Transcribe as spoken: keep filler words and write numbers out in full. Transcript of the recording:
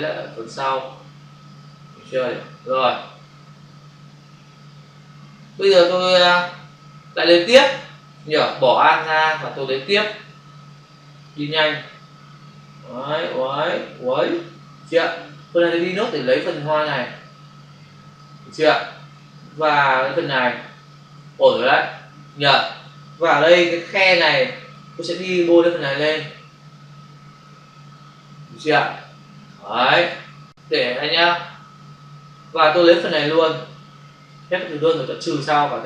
ở phần sau. Được chưa? Rồi. Bây giờ tôi lại lấy tiếp, nhờ bỏ an ra và tôi lấy tiếp. Đi nhanh. Đấy, đấy, đấy. Chưa? Phần này tôi đi nốt để lấy phần hoa này. Được chưa? Và cái phần này ổn rồi đấy. Nhờ. Và ở đây cái khe này tôi sẽ đi bôi cái phần này lên. Được chưa? Đấy. Để đây nhá. Và tôi lấy phần này luôn. Phép từ luôn rồi tôi trừ sau và